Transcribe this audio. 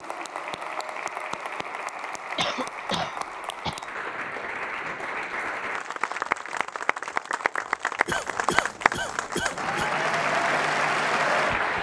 (no speech)